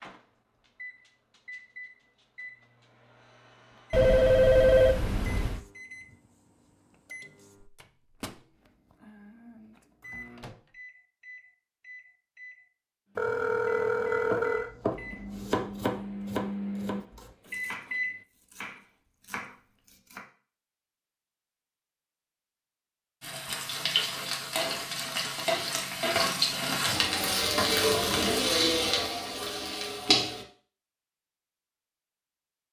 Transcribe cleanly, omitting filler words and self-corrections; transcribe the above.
(no speech)